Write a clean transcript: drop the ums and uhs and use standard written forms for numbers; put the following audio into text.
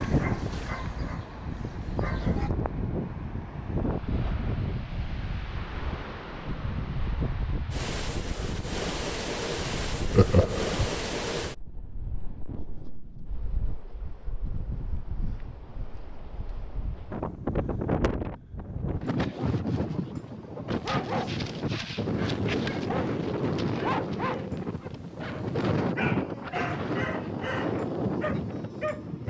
(no speech)